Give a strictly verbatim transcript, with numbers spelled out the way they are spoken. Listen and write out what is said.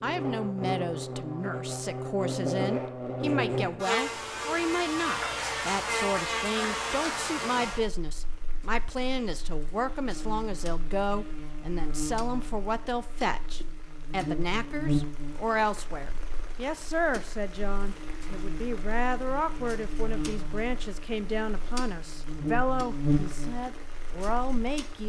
I have no meadows to nurse sick horses in. He might get well, or he might not. That sort of thing don't suit my business. My plan is to work them as long as they'll go, and then sell them for what they'll fetch. At the knackers, or elsewhere. Yes, sir, said John. It would be rather awkward if one of these branches came down upon us. Fellow, he said, or I'll make you.